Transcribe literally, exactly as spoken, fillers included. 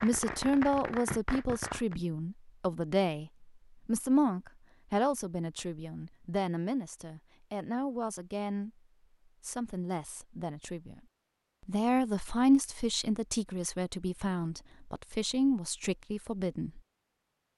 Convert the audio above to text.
Mister Turnbull was the People's Tribune of the day. Mister Monk had also been a tribune, then a minister, and now was again something less than a tribune. There the finest fish in the Tigris were to be found, but fishing was strictly forbidden.